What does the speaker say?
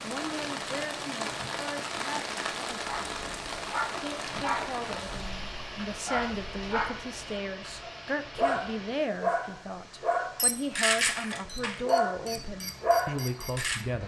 wondering where can the stars happen? Can't follow them. And descended the rickety stairs. Gert can't be there, he thought, when he heard an upper door open. Usually close together.